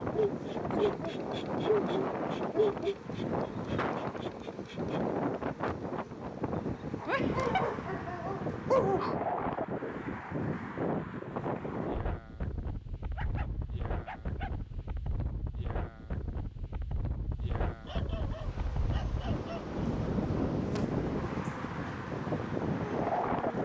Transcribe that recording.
(no speech)